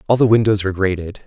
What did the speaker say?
All the windows were grated.